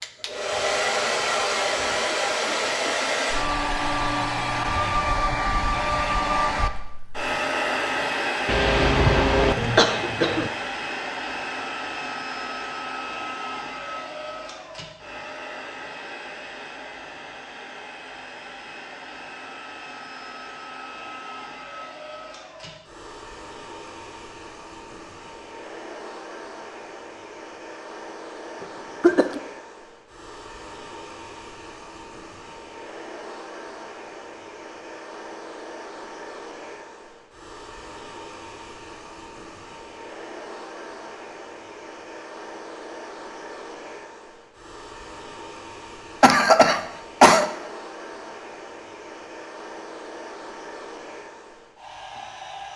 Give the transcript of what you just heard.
(no speech)